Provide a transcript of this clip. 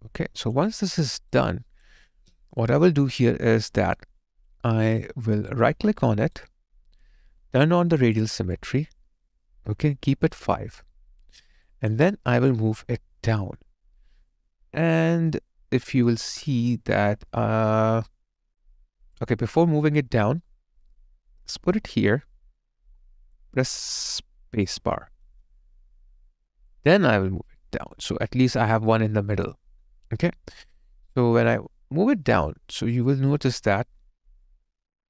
Okay, so once this is done, what I will do here is that I will right click on it, turn on the radial symmetry, okay, keep it 5, and then I will move it down. And if you will see that, okay, before moving it down, let's put it here, press spacebar. Then I will move it down. So at least I have one in the middle. Okay. So when I move it down, so you will notice that